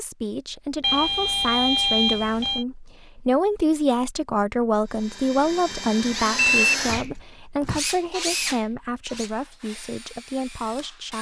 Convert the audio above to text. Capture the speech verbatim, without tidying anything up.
speech, and an awful silence reigned around him. No enthusiastic ardor welcomed the well-loved Undie back to his club, and comforted him after the rough usage of the unpolished child.